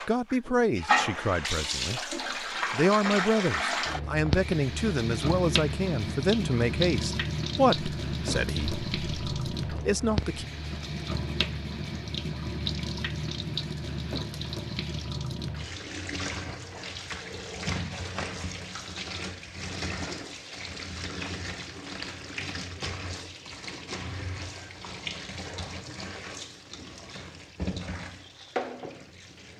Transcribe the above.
God be praised, she cried presently. They are my brothers. I am beckoning to them as well as I can for them to make haste. What? Said he. Is not the